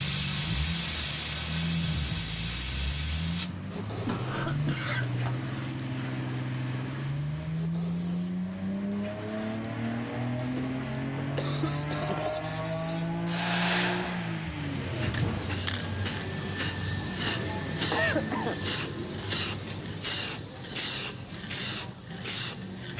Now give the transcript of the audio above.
(no speech)